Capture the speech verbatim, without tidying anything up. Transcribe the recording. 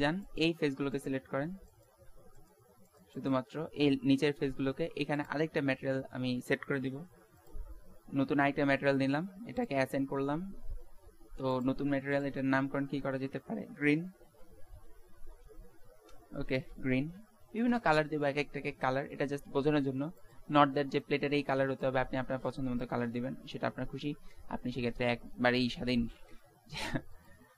যান এই ফেসগুলোকে সিলেক্ট করেন, শুধুমাত্র এই নিচের ফেসগুলোকে। এখানে আরেকটা ম্যাটেরিয়াল আমি সেট করে দিব, নতুন আরেকটা ম্যাটেরিয়াল নিলাম, এটাকে অ্যাসাইন করলাম। তো নতুন ম্যাটেরিয়াল, এটার নামকরণ কি করা যেতে পারে, গ্রিন। ওকে, গ্রিন। বিভিন্ন কালার দেবো, এক একটাকে কালার, এটা জাস্ট বোঝানোর জন্য। নট দ্যাট যে প্লেটের এই কালার হতে হবে, আপনি আপনার পছন্দ মতো কালার দিবেন, সেটা আপনার খুশি। আপনি সেক্ষেত্রে একবারেই স্বাধীন।